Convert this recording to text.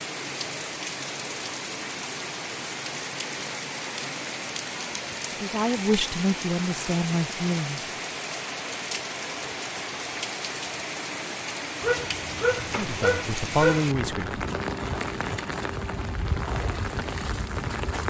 Because I have wished to make you understand my feelings. With the following rescript.